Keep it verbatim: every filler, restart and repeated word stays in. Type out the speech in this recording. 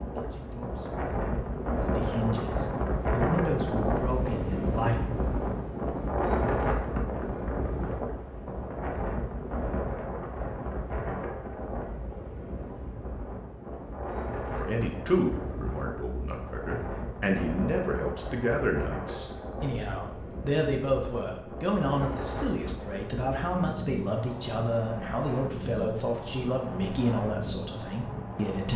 The kitchen door squeaked on the rusty hinges. The windows were broken and lighted. Andy, too, remarked Old Nutcracker, and he never helps to gather nuts. Anyhow, there they both were, going on at the silliest rate about how much they loved each other and how the old fellow thought she loved Mickey and all that sort of thing. Get it?